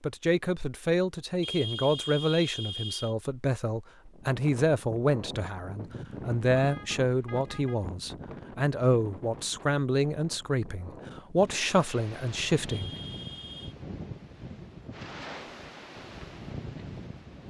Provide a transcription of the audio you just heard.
But Jacob had failed to take in God's revelation of himself at Bethel, and he therefore went to Haran, and there showed what he was. And oh, what scrambling and scraping, what shuffling and shifting!